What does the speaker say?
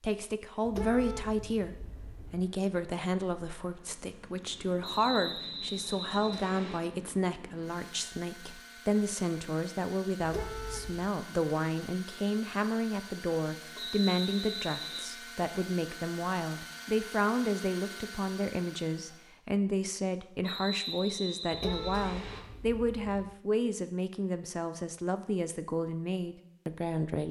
Take stick, hold very tight here. And he gave her the handle of the forked stick, which to her horror she saw held down by its neck a large snake. Then the centaurs that were without smelled the wine and came hammering at the door, demanding the draughts that would make them wild. They frowned as they looked upon their images, and they said in harsh voices that in a while they would have ways of making themselves as lovely as the Golden Maid. The Grand Dragon